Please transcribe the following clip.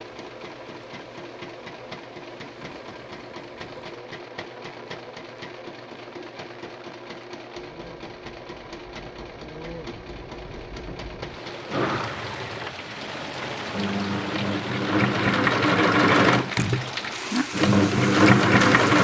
(no speech)